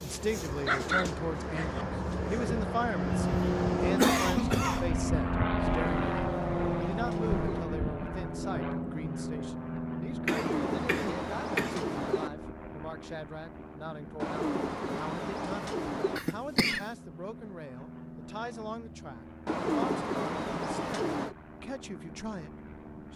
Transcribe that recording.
Instinctively, they turned towards Andrews. He was in the fireman's seat, hands clenched and face set, staring at him. He did not move until they were within sight of Green Station. He's greater than anything the guy was alive, remarked Shadrach, nodding toward him. How would they pass the broken rail, the ties along the track, the catch you if you try it?